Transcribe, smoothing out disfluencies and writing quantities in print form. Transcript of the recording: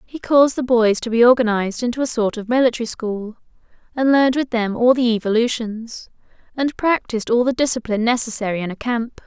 He caused the boys to be organized into a sort of military school, and learned with them all the evolutions, and practiced all the discipline necessary in a camp.